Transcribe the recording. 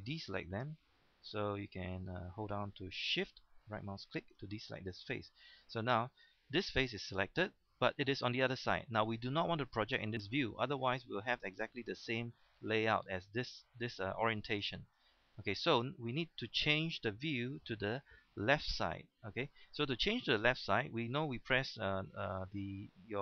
deselect them. So you can hold down to Shift, right mouse click to deselect this face. So now this face is selected, but it is on the other side. Now we do not want to project in this view, otherwise we'll have exactly the same layout as this orientation. Okay, so we need to change the view to the left side. Okay, so to change to the left side, we know we press your